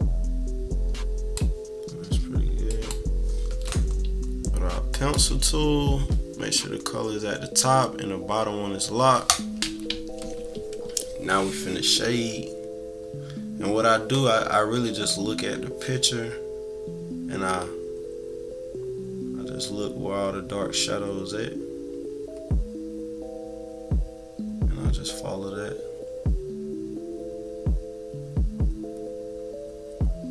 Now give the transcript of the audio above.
That's pretty good. Put our pencil tool. Make sure the color is at the top and the bottom one is locked. Now we finna shade. And what I do, I really just look at the picture and I just look where all the dark shadows at. And I just follow that.